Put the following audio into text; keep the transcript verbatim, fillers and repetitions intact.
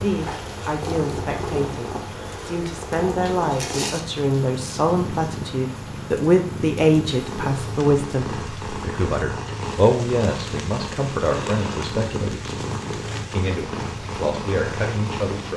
These ideal spectators seem to spend their lives in uttering those solemn platitudes that with the aged pass for wisdom. Who muttered, "Oh yes, we must comfort our friends the speculators," looking into it, whilst we are cutting each other's throats.